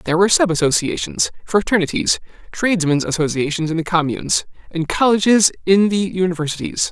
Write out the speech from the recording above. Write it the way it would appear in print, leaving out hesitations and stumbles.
There were sub-associations, fraternities, tradesmen's associations in the communes, and colleges in the universities.